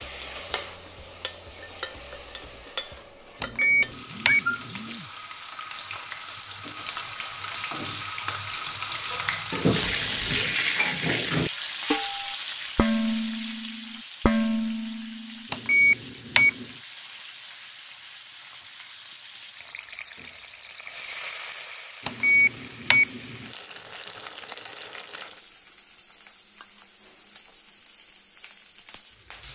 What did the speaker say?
(no speech)